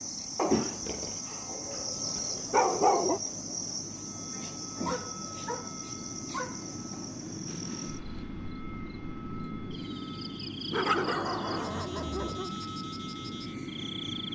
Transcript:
(no speech)